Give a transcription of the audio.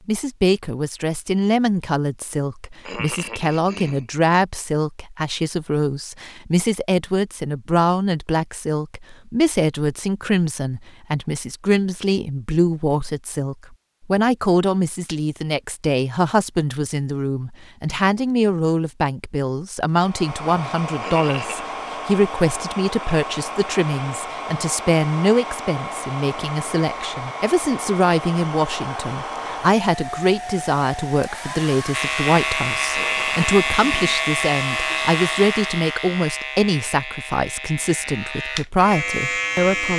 Mrs. Baker was dressed in lemon-coloured silk, Mrs. Kellogg in a drab silk, ashes of rose, Mrs. Edwards in a brown and black silk, Miss Edwards in crimson, and Mrs. Grimsley in blue watered silk. When I called on Mrs. Lee the next day, her husband was in the room, and handing me a roll of bank bills, amounting to $100, he requested me to purchase the trimmings and to spare no expense in making a selection. Ever since arriving in Washington, I had a great desire to work for the ladies of the White House, and to accomplish this end, I was ready to make almost any sacrifice consistent with propriety. Thereupon